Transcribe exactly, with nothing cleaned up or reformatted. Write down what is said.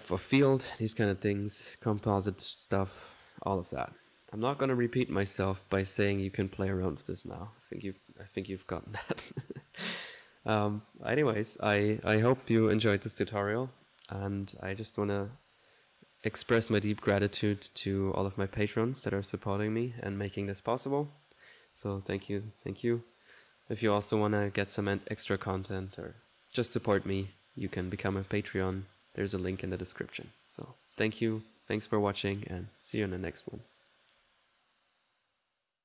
for field, these kind of things, composite stuff, all of that. I'm not going to repeat myself by saying you can play around with this now. I think you've, I think you've gotten that. um, anyways, I, I hope you enjoyed this tutorial, and I just want to express my deep gratitude to all of my patrons that are supporting me and making this possible. So thank you, thank you. If you also want to get some extra content or just support me, you can become a Patreon. There's a link in the description. So thank you, thanks for watching, and see you in the next one.